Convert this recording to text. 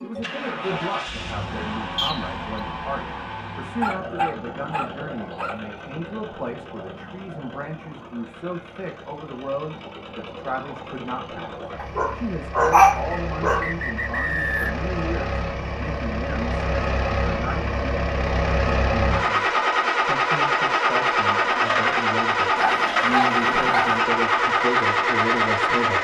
It was a bit of good luck to have their new comrade join the party, for soon after they had begun their journey again, they came to a place where the trees and branches grew so thick over the road that the travelers could not pass. She has heard all the mushrooms and vines for many years, making them stay for night. Something suspicious about the road.